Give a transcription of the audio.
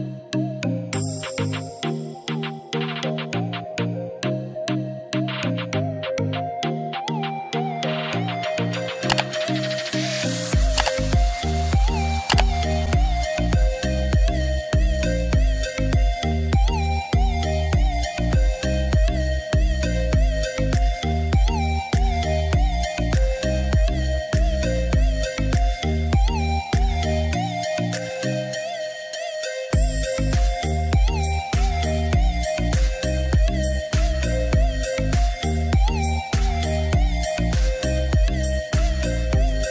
(no speech)